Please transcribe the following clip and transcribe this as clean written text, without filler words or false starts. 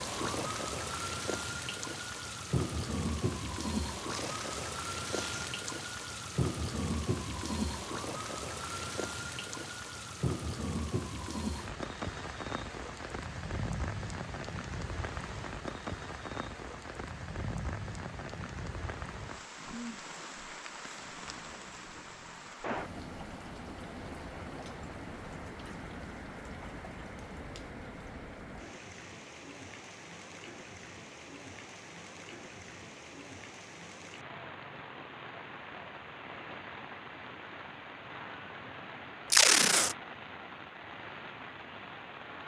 (no speech)